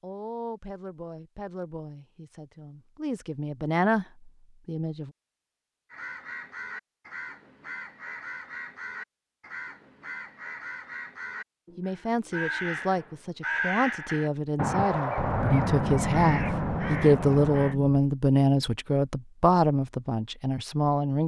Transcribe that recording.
"Oh, peddler boy, he said to him, "please give me a banana." The image of You may fancy what she was like with such a quantity of it inside her. When he took his half, he gave the little old woman the bananas which grow at the bottom of the bunch and are small and wrinkled.